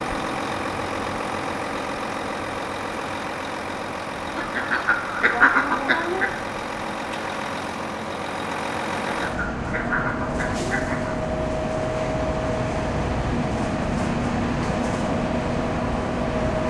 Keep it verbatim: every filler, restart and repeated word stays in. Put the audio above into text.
(no speech)